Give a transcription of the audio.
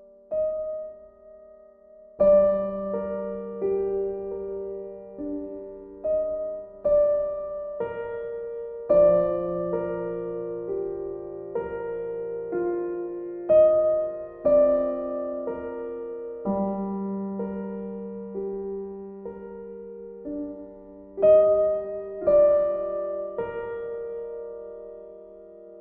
(no speech)